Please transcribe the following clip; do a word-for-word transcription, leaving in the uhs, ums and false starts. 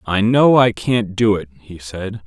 "I know I can't do it," he said.